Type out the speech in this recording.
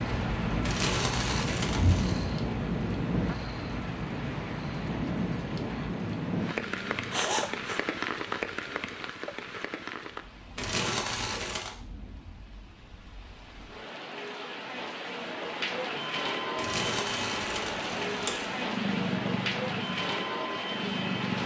(no speech)